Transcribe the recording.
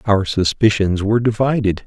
Our suspicions were divided.